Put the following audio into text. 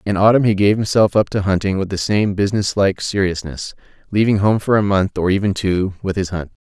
In autumn, he gave himself up to hunting with the same business-like seriousness, leaving home for a month or even 2 with his hunt.